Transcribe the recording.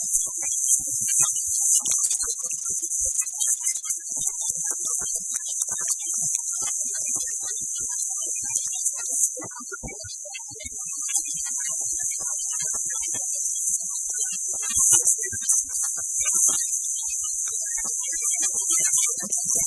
(no speech)